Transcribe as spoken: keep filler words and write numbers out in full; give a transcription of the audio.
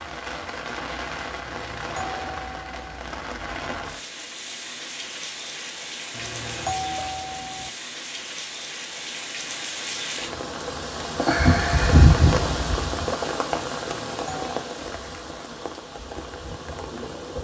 (no speech)